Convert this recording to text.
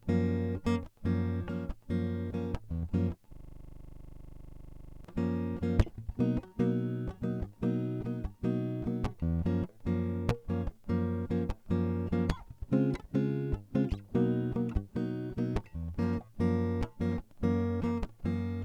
(no speech)